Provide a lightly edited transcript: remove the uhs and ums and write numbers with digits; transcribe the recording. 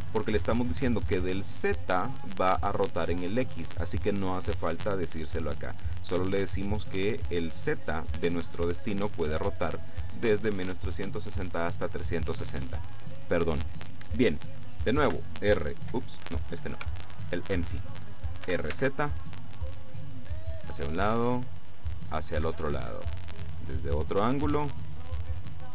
porque le estamos diciendo que del Z va a rotar en el X, así que no hace falta decírselo acá. Solo le decimos que el Z de nuestro destino puede rotar desde menos 360 hasta 360. Perdón. Bien, de nuevo, el empty. RZ hacia un lado, hacia el otro lado, desde otro ángulo